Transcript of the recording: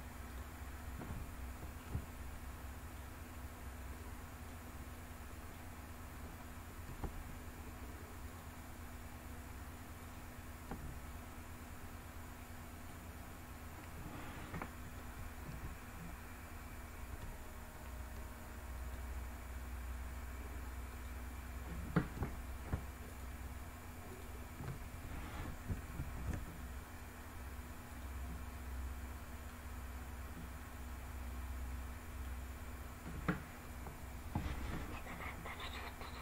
(no speech)